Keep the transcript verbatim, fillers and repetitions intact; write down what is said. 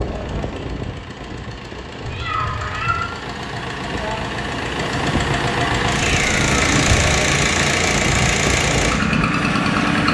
(no speech)